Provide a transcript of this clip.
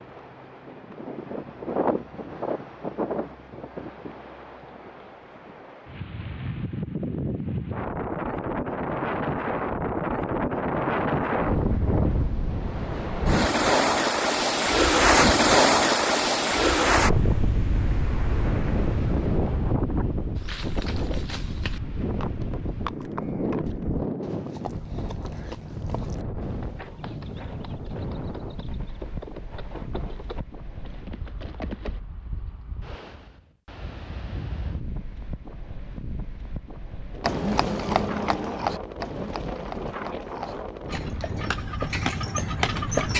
(no speech)